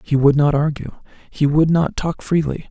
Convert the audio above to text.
He would not argue. He would not talk freely.